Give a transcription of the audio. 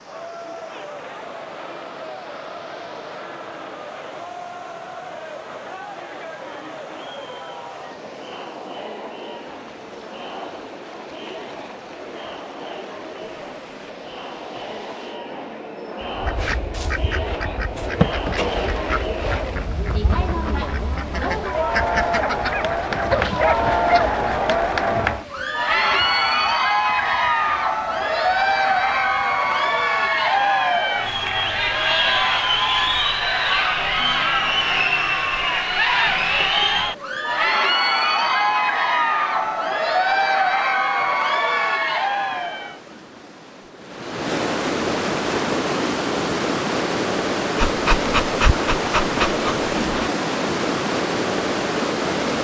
(no speech)